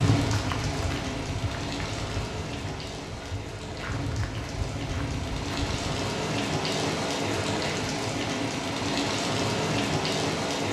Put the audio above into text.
(no speech)